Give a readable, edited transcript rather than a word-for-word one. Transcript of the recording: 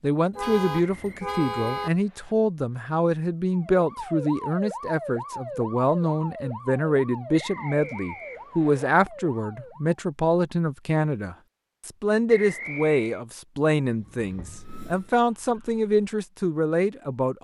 They went through the beautiful cathedral, and he told them how it had been built through the earnest efforts of the well-known and venerated Bishop Medley, who was afterward Metropolitan of Canada. Splendidest way of splainin' things, and found something of interest to relate about